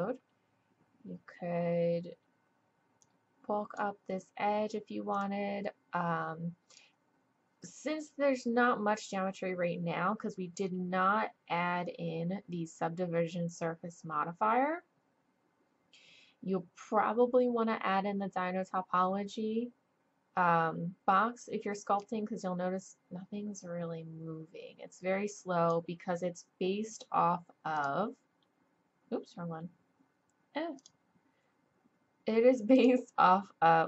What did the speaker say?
You could bulk up this edge if you wanted. Since there's not much geometry right now, because we did not add in the subdivision surface modifier, you'll probably want to add in the Dino Topology box if you're sculpting, because you'll notice nothing's really moving. It's very slow because it's based off of, oops, wrong one. It is based off of